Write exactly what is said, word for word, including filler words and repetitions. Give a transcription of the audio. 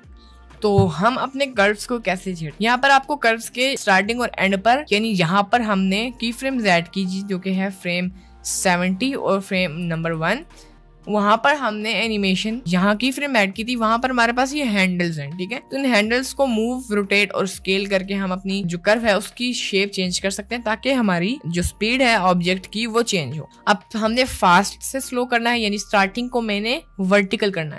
तो हम अपने कर्व्स को कैसे छेड़, यहाँ पर आपको कर्व्स के स्टार्टिंग और एंड पर, यानी यहाँ पर हमने की फ्रेम्स ऐड कीजिए जो कि है फ्रेम सेवेंटी और फ्रेम नंबर वन। वहां पर हमने एनिमेशन यहाँ की फ्रेम ऐड की थी, वहां पर हमारे पास ये हैंडल्स हैं, ठीक है। तो इन हैंडल्स को मूव, रोटेट और स्केल करके हम अपनी जो कर्व है उसकी शेप चेंज कर सकते हैं ताकि हमारी जो स्पीड है ऑब्जेक्ट की वो चेंज हो। अब हमने फास्ट से स्लो करना है, यानी स्टार्टिंग को मैंने वर्टिकल करना है,